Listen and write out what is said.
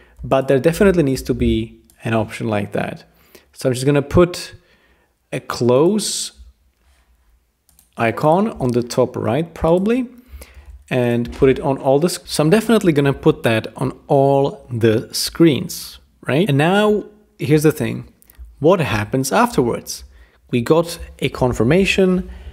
but there definitely needs to be an option like that. So I'm just going to put a close icon on the top right probably, and put it on all the, so I'm definitely going to put that on all the screens, right? And now here's the thing. What happens afterwards? We got a confirmation